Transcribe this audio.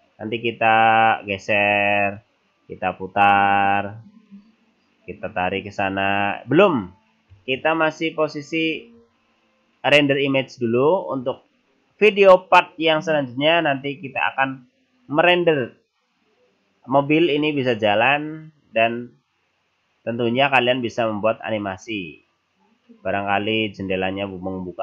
Nanti kita geser, kita putar, kita tarik ke sana. Belum, kita masih posisi render image dulu. Untuk video part yang selanjutnya nanti kita akan merender mobil ini bisa jalan, dan tentunya kalian bisa membuat animasi. Barangkali jendelanya membuka.